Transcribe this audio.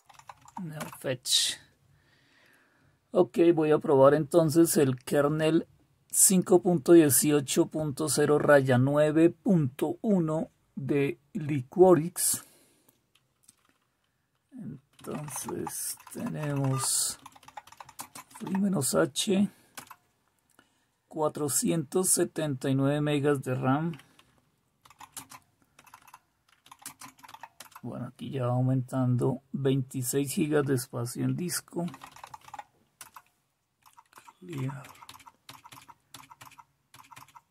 Neofetch. Ok, voy a probar entonces el kernel 5.18.0/9.1 de Liquorix. Entonces tenemos -H, 479 megas de RAM. Bueno, aquí ya va aumentando, 26 GB de espacio en disco. Clear.